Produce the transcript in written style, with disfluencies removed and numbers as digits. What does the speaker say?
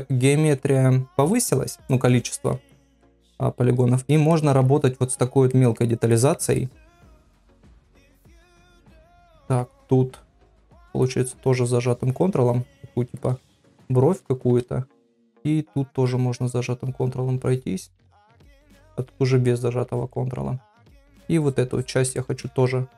геометрия повысилась, ну, количество полигонов, и можно работать вот с такой вот мелкой детализацией. Так, тут получается тоже зажатым контролом, такую типа бровь какую-то, и тут тоже можно зажатым контролом пройтись, а тут уже без зажатого контрола. И вот эту часть я хочу тоже